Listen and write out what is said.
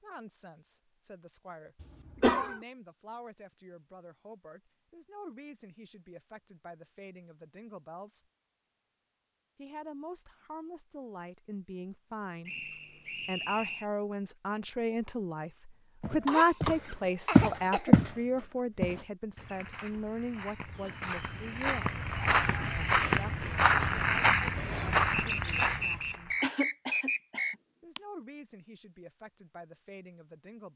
"Nonsense," said the squire. "Because you named the flowers after your brother Hobart is no reason he should be affected by the fading of the dingle bells." He had a most harmless delight in being fine, and our heroine's entree into life could not take place till after 3 or 4 days had been spent in learning what was mostly real. There's no reason he should be affected by the fading of the dingle